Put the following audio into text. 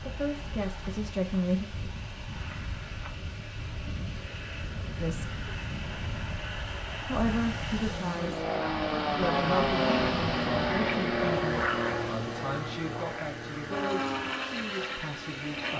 The first guest, this is striking me. This. However, he replies, "You have been awfully kind. By the time she had got back to the village, she was passively